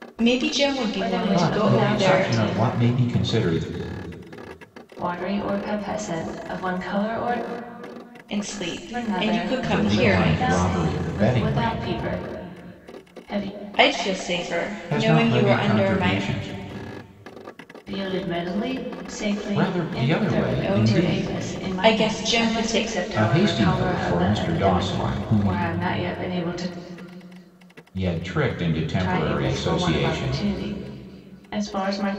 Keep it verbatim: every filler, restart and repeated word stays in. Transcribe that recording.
Maybe Jim would be willing to go over there. What may be considered watery or pupescent of one color or and sleep. And you could come here without paper. I'd feel safer knowing you were under my Fielded readily, safely, Rather, and the other way, in I guess Jim would take September. A hasty vote for Mister Dawson, whom I have not yet been able to. He had tricked into temporary association. As far as my